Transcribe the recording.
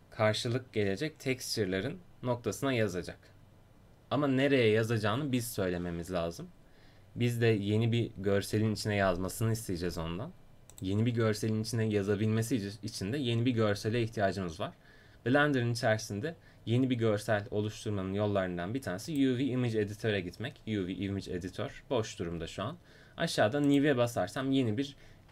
karşılık gelecek texture'ların noktasına yazacak. Ama nereye yazacağını biz söylememiz lazım. Biz de yeni bir görselin içine yazmasını isteyeceğiz ondan. Yeni bir görselin içine yazabilmesi için de yeni bir görsele ihtiyacımız var. Blender'ın içerisinde yeni bir görsel oluşturmanın yollarından bir tanesi UV Image Editor'a gitmek. UV Image Editor boş durumda şu an. Aşağıda New'e basarsam yeni bir